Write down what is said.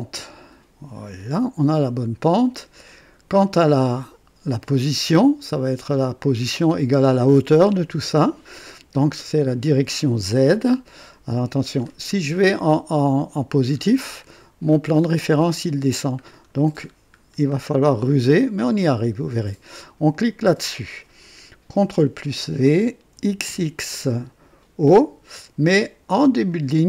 Voilà, on a la bonne pente. Quant à la position, ça va être la position égale à la hauteur de tout ça. Donc c'est la direction Z. Alors attention, si je vais en positif, mon plan de référence il descend. Donc il va falloir ruser, mais on y arrive, vous verrez. On clique là-dessus. CTRL plus V, XX, O, mais en début de ligne,